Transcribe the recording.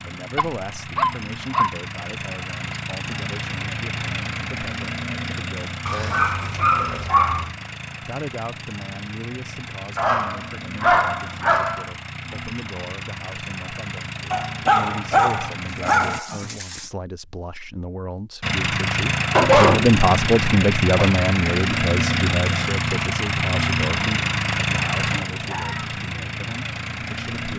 but nevertheless, the information conveyed by the telegrams altogether changed the opinion of the peasant as to the guilt or misfortune of his friend. Without a doubt, the man Mealyus had caused to be made for him in the cottage near the Twiddle, opened the door of the house in Northumberland Street. "It may be so," said McGregor, without the slightest blush in the world. It would have been possible to convict the other man merely because he had surreptitiously caused the door key of the house in which he lived to be made for him. It should appear